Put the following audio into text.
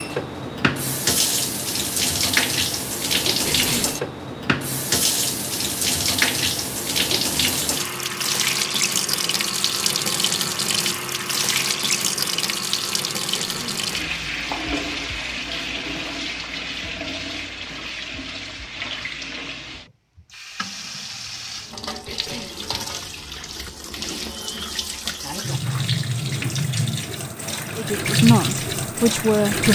Which were to